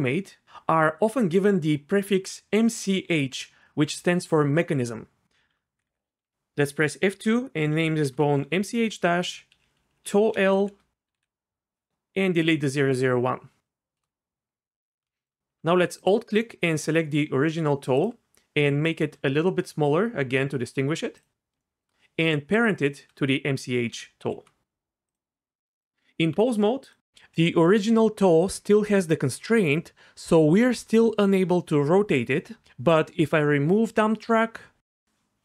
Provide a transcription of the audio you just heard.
mate are often given the prefix MCH, which stands for mechanism. Let's press F2 and name this bone MCH-TOL and delete the 001. Now let's alt-click and select the original toe and make it a little bit smaller, again to distinguish it, and parent it to the MCH toe. In pose mode, the original toe still has the constraint, so we're still unable to rotate it, but if I remove dump track,